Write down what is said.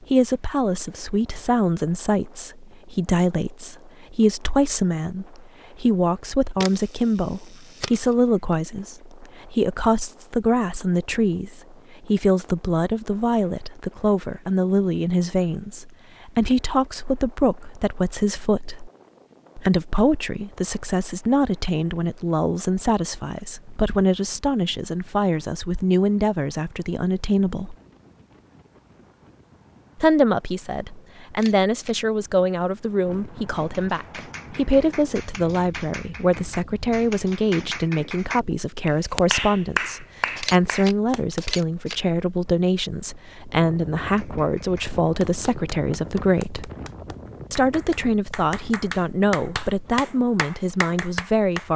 He is a palace of sweet sounds and sights. He dilates. He is twice a man. He walks with arms akimbo. He soliloquizes. He accosts the grass and the trees. He feels the blood of the violet, the clover, and the lily in his veins, and he talks with the brook that wets his foot. And of poetry, the success is not attained when it lulls and satisfies, but when it astonishes and fires us with new endeavors after the unattainable. "Send him up," he said, and then as Fisher was going out of the room, he called him back. He paid a visit to the library, where the secretary was engaged in making copies of Kara's correspondence, answering letters appealing for charitable donations, and in the hack words which fall to the secretaries of the great. Started the train of thought he did not know, but at that moment his mind was very far